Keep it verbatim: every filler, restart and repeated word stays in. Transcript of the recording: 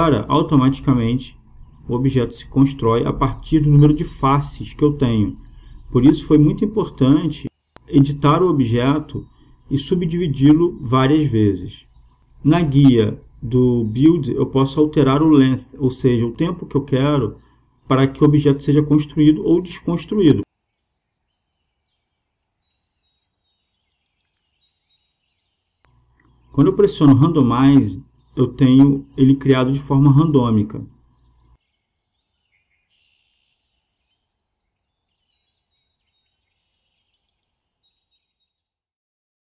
automaticamente o objeto se constrói a partir do número de faces que eu tenho. Por isso foi muito importante editar o objeto e subdividi-lo várias vezes. Na guia do Build eu posso alterar o length, ou seja, o tempo que eu quero para que o objeto seja construído ou desconstruído. Quando eu pressiono Randomize, eu tenho ele criado de forma randômica.